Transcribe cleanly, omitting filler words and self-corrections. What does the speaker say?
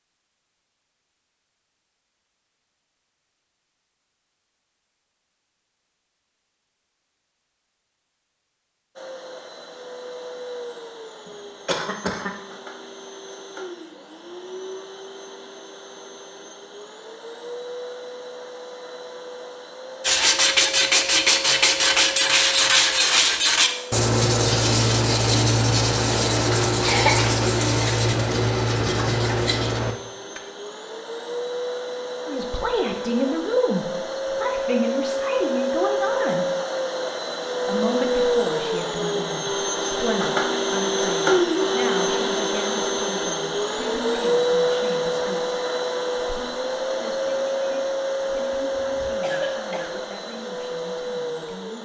There's play acting in the room, laughing and reciting and going on. A moment before she had been alone, splendid, unafraid. Now she was again the schoolgirl, too confused and ashamed to speak. Papa has dictated 50 points more, tied with every motion and tone like a movement.